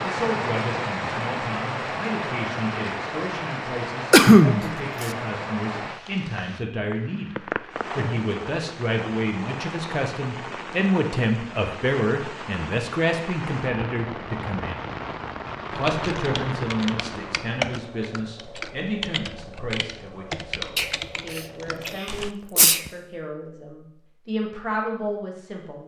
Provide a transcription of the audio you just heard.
So credit and small-time medication get extortionate prices to take their customers in times of dire need. For he would thus drive away much of his custom and would tempt a fairer and less grasping competitor to come in. Plus determines and limits the cannabis business and determines the price at which it sells. These were shining points for heroism. The improbable was simple.